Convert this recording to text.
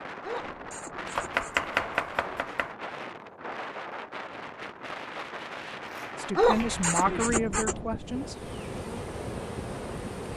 Stupendous mockery of their questions.